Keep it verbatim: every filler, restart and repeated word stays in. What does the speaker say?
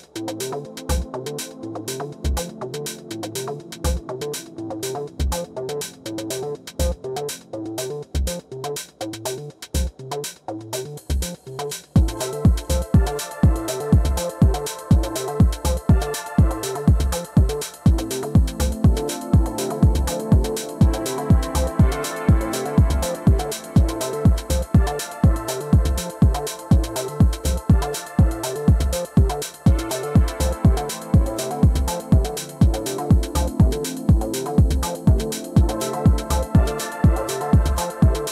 (no speech)